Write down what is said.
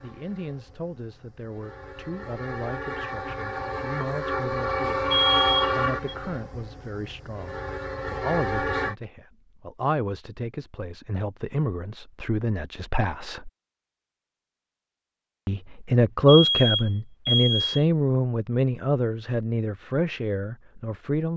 The Indians told us that there were 2 other life obstructions a few miles further up the river, and that the current was very strong, so Oliver was sent ahead, while I was to take his place and help the immigrants through the Neches Pass. In a closed cabin and in the same room with many others had neither fresh air nor freedom